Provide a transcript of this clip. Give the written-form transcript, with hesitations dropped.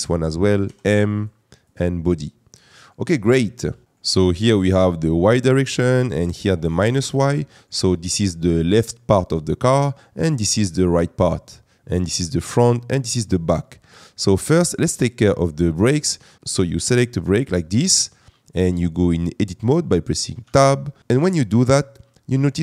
one as well, M and body. Okay, great. So here we have the Y direction and here the -Y. So this is the left part of the car and this is the right part. And this is the front and this is the back. So first, let's take care of the brakes. So you select a brake like this and you go in edit mode by pressing tab. And when you do that, you notice